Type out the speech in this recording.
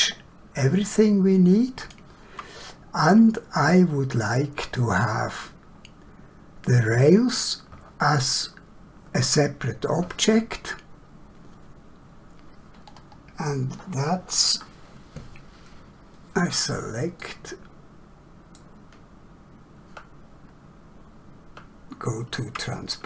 everything we need, and I would like to have the rails as a separate object, and that's, I select, go to transparent.